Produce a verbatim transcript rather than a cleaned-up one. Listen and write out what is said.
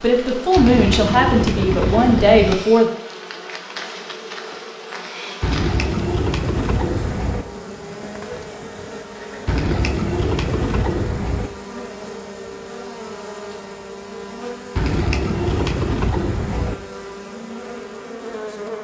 But if the full moon shall happen to be but one day before